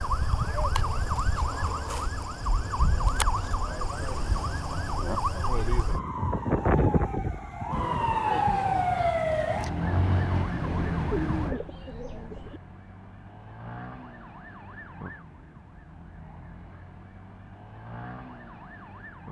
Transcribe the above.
(no speech)